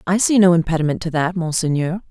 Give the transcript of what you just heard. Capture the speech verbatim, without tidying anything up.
I see no impediment to that, Monseigneur.